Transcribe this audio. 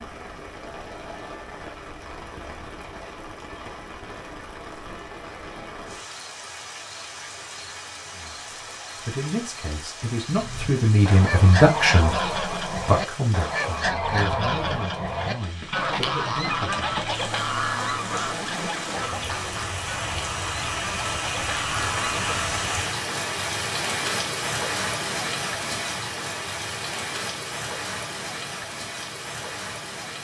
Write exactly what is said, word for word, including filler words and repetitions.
But in this case, it is not through the medium of induction, but convection. There is no element of the mind, but the